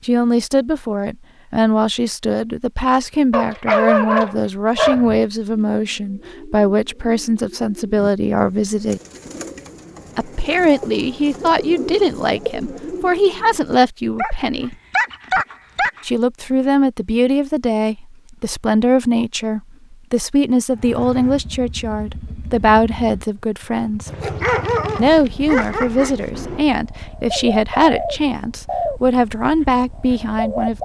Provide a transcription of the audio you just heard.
She only stood before it, and while she stood, the past came back to her in one of those rushing waves of emotion by which persons of sensibility are visited. Apparently, he thought you didn't like him, for he hasn't left you a penny. She looked through them at the beauty of the day, the splendor of nature, the sweetness of the old English churchyard, the bowed heads of good friends. No humor for visitors, and, if she had had a chance, would have drawn back behind one of